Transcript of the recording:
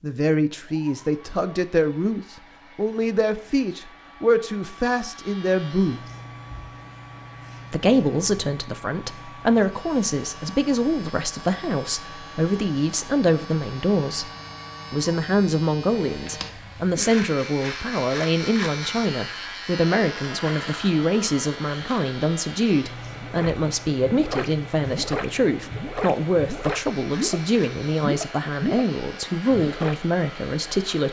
The very trees they tugged at their roots, only their feet were too fast in their boots. The gables are turned to the front, and there are cornices as big as all the rest of the house, over the eaves and over the main doors. It was in the hands of Mongolians, and the centre of world power lay in inland China, with Americans one of the few races of mankind unsubdued, and it must be admitted, in fairness to the truth, not worth the trouble of subduing in the eyes of the Han airlords who ruled North America as titular